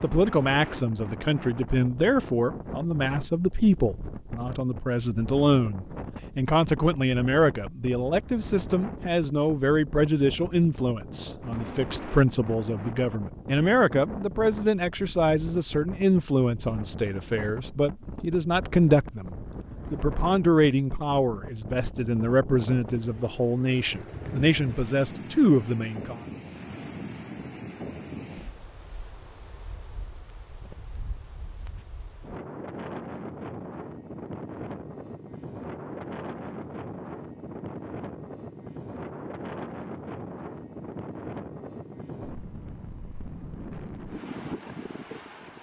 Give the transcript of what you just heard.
The political maxims of the country depend, therefore, on the mass of the people, not on the President alone; and consequently in America the elective system has no very prejudicial influence on the fixed principles of the government. In America the President exercises a certain influence on state affairs, but he does not conduct them. The preponderating power is vested in the representatives of the whole nation. The nation possessed two of the main colonies.